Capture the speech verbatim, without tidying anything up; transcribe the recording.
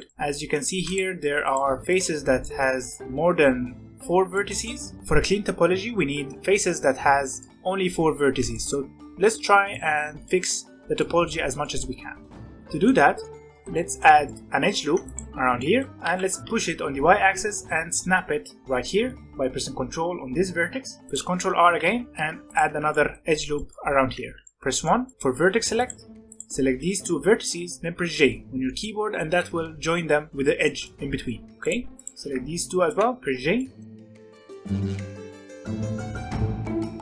As you can see here, there are faces that has more than four vertices. For a clean topology, we need faces that has only four vertices. So let's try and fix the topology as much as we can. To do that, let's add an edge loop around here, and let's push it on the y-axis and snap it right here by pressing Control on this vertex. Press Control R again and add another edge loop around here. Press one for vertex select. Select these two vertices, then press J on your keyboard, and that will join them with the edge in between. Okay, select these two as well, press J.